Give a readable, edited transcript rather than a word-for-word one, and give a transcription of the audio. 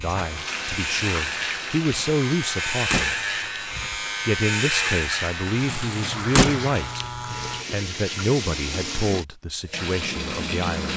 I, to be sure, he was so loose a talker. Yet in this case I believe he was really right, and that nobody had told the situation of the island.